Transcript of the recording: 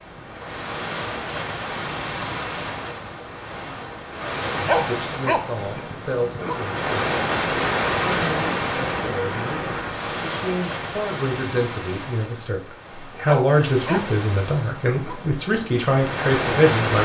Which Smith saw failed symptoms. Which means far greater density near the surface. How large this roof is in the dark, and it's risky trying to trace the edges by